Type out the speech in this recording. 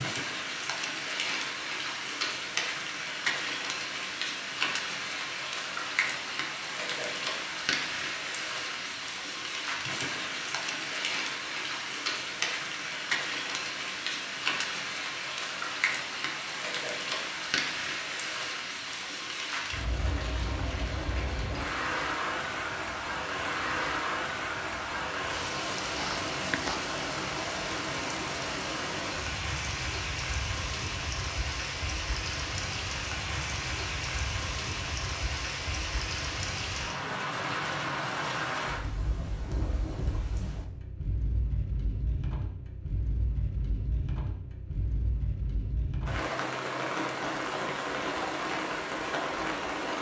(no speech)